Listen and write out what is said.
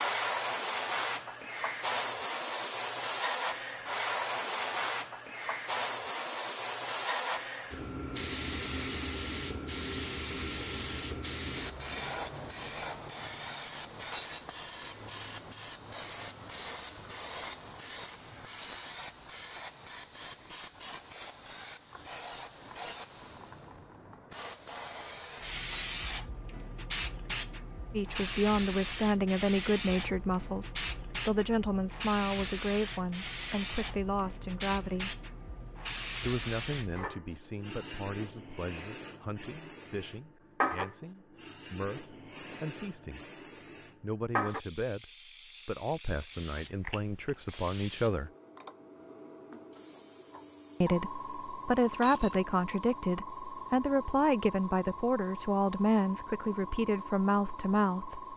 Speech was beyond the withstanding of any good-natured muscles, though the gentleman's smile was a grave one, and quickly lost in gravity. There was nothing then to be seen but parties of pleasure, hunting, fishing, dancing, mirth, and feasting. Nobody went to bed, but all passed the night in playing tricks upon each other. But as rapidly contradicted, and the reply given by the porter to all demands quickly repeated from mouth to mouth,